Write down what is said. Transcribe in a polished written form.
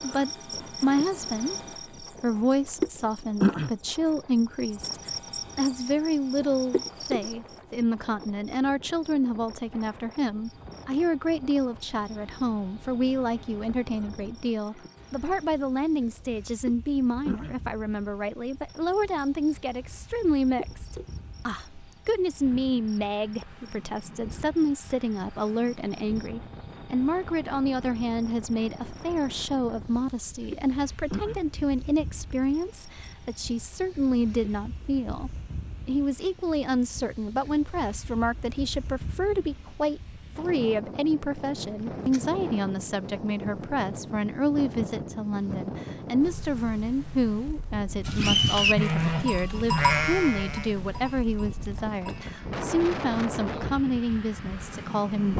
But my husband, her voice softened, the chill increased, has very little faith in the continent, and our children have all taken after him. I hear a great deal of chatter at home, for we, like you, entertain a great deal. The part by the landing stage is in B minor, if I remember rightly, but lower down things get extremely mixed. Ah, goodness me, Meg, he protested, suddenly sitting up, alert and angry. And Margaret, on the other hand, has made a fair show of modesty, and has pretended to an inexperience that she certainly did not feel. He was equally uncertain, but when pressed, remarked that he should prefer to be quite free of any profession. Anxiety on the subject made her press for an early visit to London, and Mr. Vernon, who, as it must already have appeared, lived grimly to do whatever he was desired, soon found some accommodating business to call him